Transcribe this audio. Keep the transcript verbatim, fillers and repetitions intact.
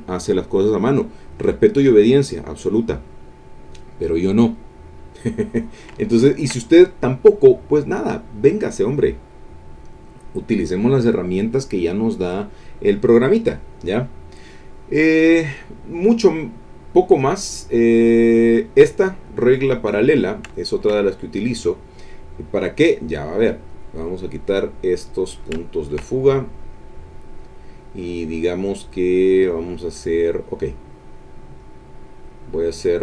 hace las cosas a mano. Respeto y obediencia absoluta, pero yo no. Entonces, y si usted tampoco, pues nada, véngase, hombre. Utilicemos las herramientas que ya nos da el programita, ¿ya? Eh, mucho, poco más. Eh, esta regla paralela es otra de las que utilizo. ¿Para qué? Ya va a ver. Vamos a quitar estos puntos de fuga. Y digamos que vamos a hacer, ok. Voy a hacer